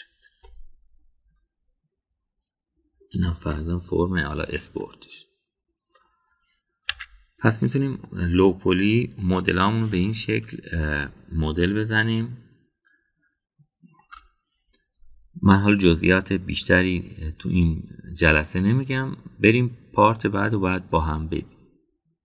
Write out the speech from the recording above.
اینم فرضاً فرمه حالا اسپورتش. پس میتونیم لو پولی مدلامون به این شکل مدل بزنیم. من حالا جزئیات بیشتری تو این جلسه نمیگم، بریم پارت بعد و بعد با هم ببینیم.